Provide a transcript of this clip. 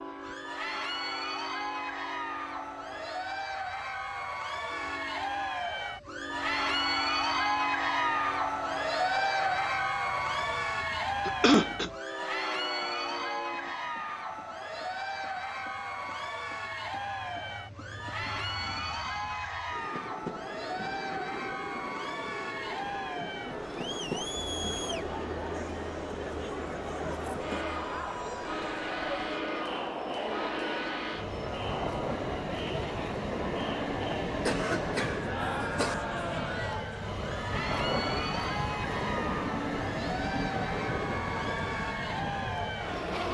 (no speech)